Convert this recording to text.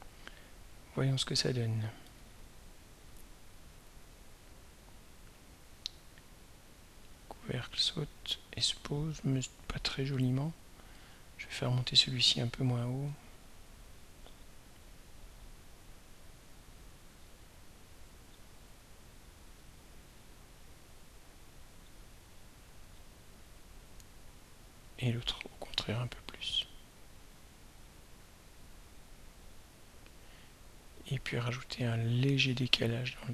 Voyons ce que ça donne. Couvercle saute et se pose, mais pas très joliment. Je vais faire monter celui-ci un peu moins haut. Et l'autre au contraire un peu plus. Et puis rajouter un léger décalage dans le